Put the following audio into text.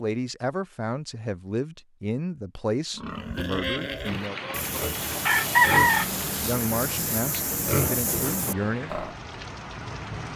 ladies ever found to have lived in the place murdered in the... Young Martian asked, did it include urine?